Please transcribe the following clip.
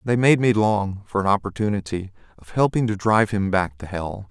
They made me long for an opportunity of helping to drive him back to hell.